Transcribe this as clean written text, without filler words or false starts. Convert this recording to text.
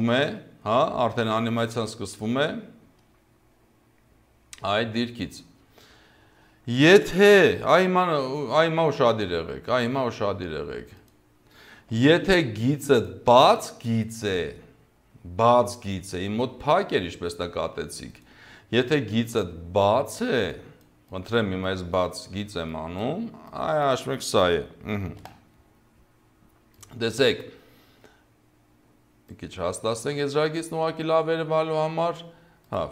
հա, արդեն անիմացիան սկսվում է այդ դիրքից։ Եթե, այմա ուշադիր եղեք, եթե գիծը բաց գիծ է, իմ մոտ փակ էր ինչպես նկատեցիք, եթե գիծը բաց է, ընտրեմ իմ այս բաց գիծ եմ անում, այ հաշվեք սա է, դեսեք, մի քիչ հաստացնենք եզրագիծն ուղղակի լավ երևալու համար, հա,